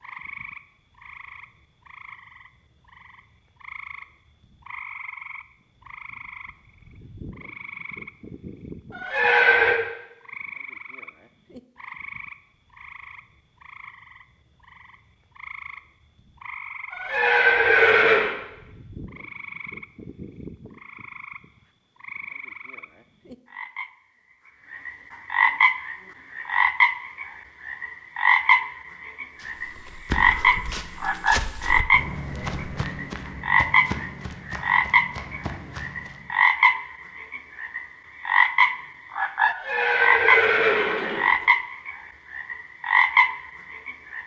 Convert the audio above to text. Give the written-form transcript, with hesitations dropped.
(no speech)